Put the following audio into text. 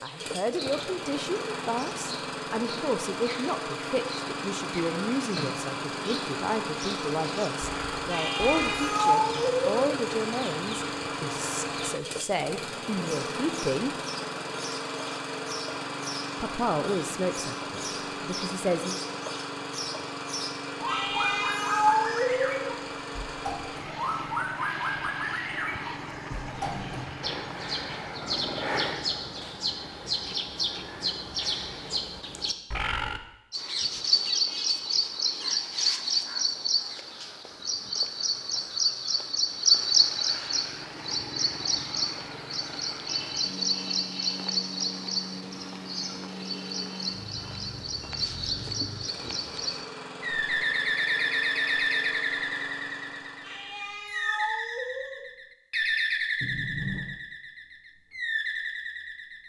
I have heard of your condition, Bas, and of course it would not be fit that you should be amusing yourself with wicked idle people like us, while all the future of all the domains is, so to say, in your keeping. Papa always smokes like this, because he says...